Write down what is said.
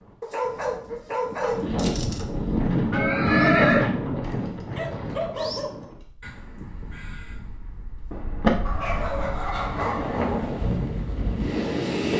(no speech)